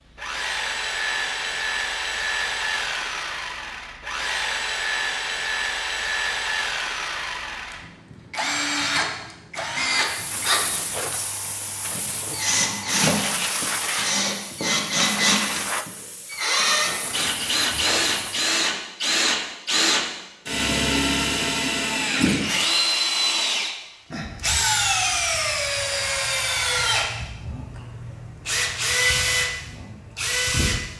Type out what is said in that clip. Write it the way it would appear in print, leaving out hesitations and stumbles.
(no speech)